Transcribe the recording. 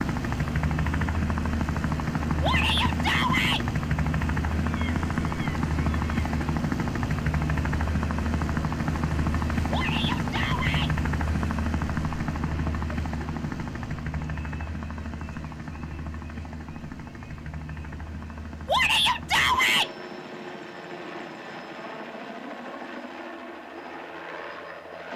(no speech)